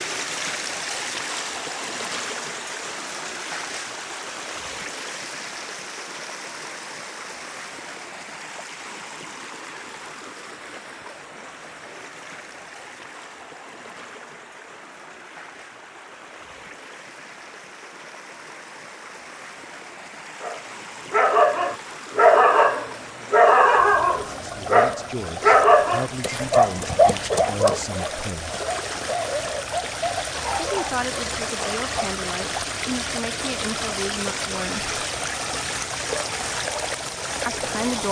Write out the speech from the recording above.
Joy, hardly to be borne against the very summit hill. I think I thought it would take a deal of candlelight to make me into a reason not to learn. After behind the door,